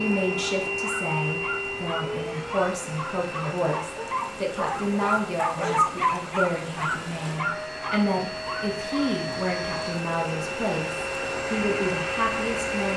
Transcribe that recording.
He made shift to say, though in a hoarse and croaking voice, that Captain Malyoe must be a very happy man, and that if he were in Captain Malyoe's place, he would be the happiest man